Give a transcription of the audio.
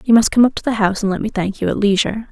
You must come up to the house and let me thank you at leisure.